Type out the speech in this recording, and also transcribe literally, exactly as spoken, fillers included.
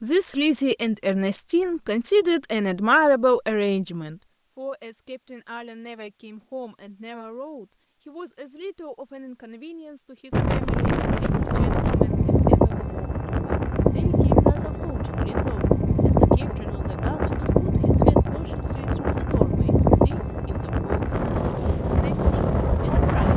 This Lizzie and Ernestine considered an admirable arrangement, for as Captain Allen never came home and never wrote, he was as little of an inconvenience to his family as any gentleman had ever proved. They came rather haltingly though, and the captain of the guard would put his head cautiously through the doorway to see if the clothes were smart. "Ernestine, describe,"